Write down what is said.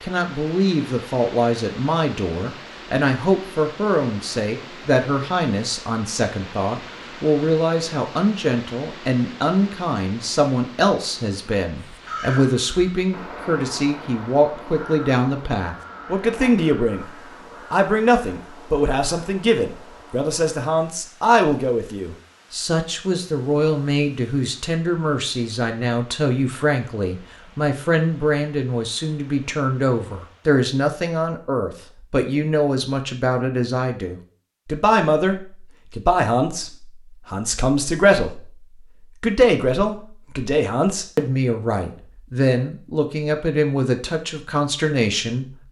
cannot believe the fault lies at my door, and I hope for her own sake that Her Highness, on second thought, will realize how ungentle and unkind someone else has been. And with a sweeping courtesy, he walked quickly down the path. What good thing do you bring? I bring nothing, but would have something given. Grethel says to Hans, I will go with you. Such was the royal maid to whose tender mercies, I now tell you frankly, my friend Brandon was soon to be turned over. There is nothing on earth, but you know as much about it as I do. Goodbye, Mother. Goodbye, Hans. Hans comes to Grethel. Good day, Grethel. Good day, Hans. Said me aright. Then, looking up at him with a touch of consternation,